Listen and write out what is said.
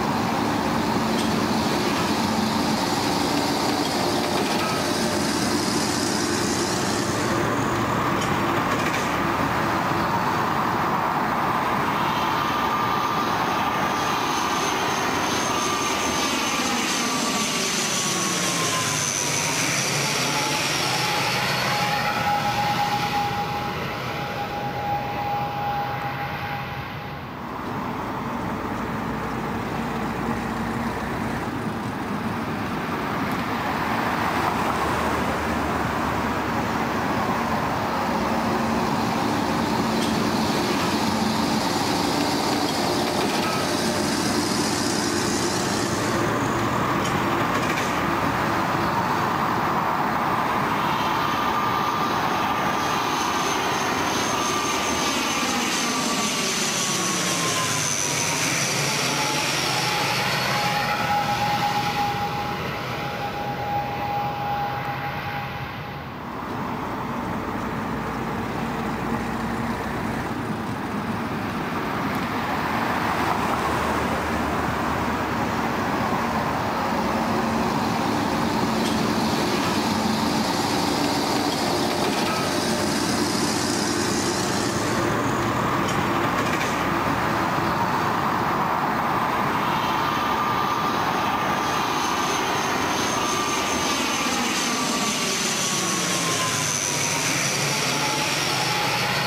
(no speech)